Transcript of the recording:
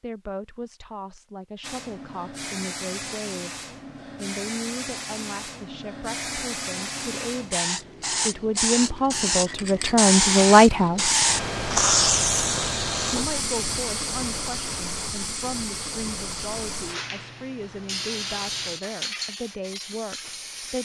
Their boat was tossed like a shuttlecock in the great waves, and they knew that unless the shipwrecked person could aid them, it would be impossible to return to the lighthouse. He might go forth unquestioned, and from the springs of jollity as free as any gay bachelor there. Of the day's work, the